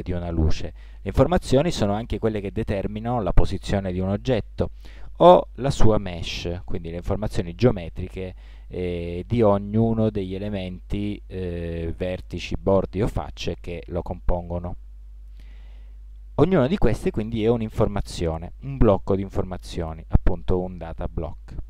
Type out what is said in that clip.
di una luce. Le informazioni sono anche quelle che determinano la posizione di un oggetto o la sua mesh, quindi le informazioni geometriche di ognuno degli elementi, vertici, bordi o facce che lo compongono. Ognuna di queste quindi è un'informazione, un blocco di informazioni, appunto un data block.